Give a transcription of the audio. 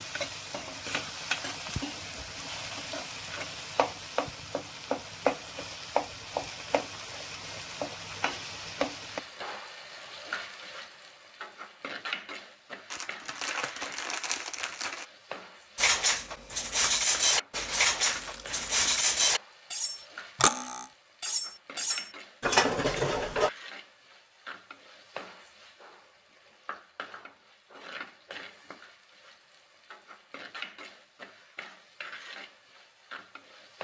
(no speech)